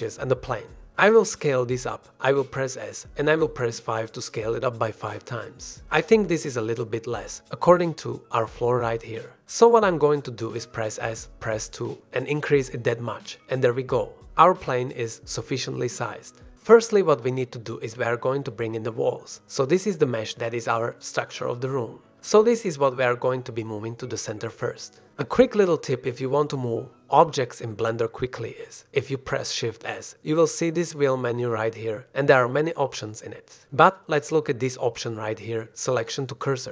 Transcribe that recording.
and the plane. I will scale this up. I will press S and I will press 5 to scale it up by 5 times. I think this is a little bit less, according to our floor right here. So what I'm going to do is press S, press 2 and increase it that much. And there we go. Our plane is sufficiently sized. Firstly, what we need to do is we are going to bring in the walls. So this is the mesh that is our structure of the room. So this is what we are going to be moving to the center first. A quick little tip if you want to move objects in Blender quickly is, if you press Shift S, you will see this wheel menu right here and there are many options in it. But let's look at this option right here, selection to cursor.